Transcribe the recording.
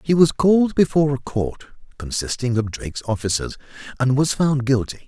He was called before a court consisting of Drake's officers and was found guilty.